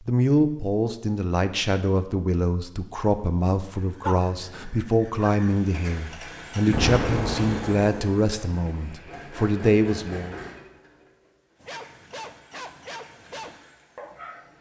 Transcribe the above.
The mule paused in the light shadow of the willows to crop a mouthful of grass before climbing the hill, and the chaplain seemed glad to rest a moment, for the day was warm.